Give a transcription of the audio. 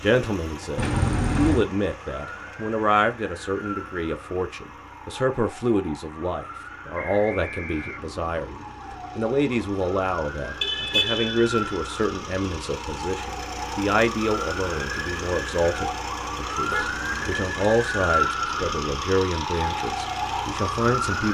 Gentlemen said, "You will admit that, when arrived at a certain degree of fortune, the superfluities of life are all that can be desired, and the ladies will allow that, after having risen to a certain eminence of position, the ideal alone to be more exalted, the trees, which on all sides spread their luxuriant branches, we shall find some people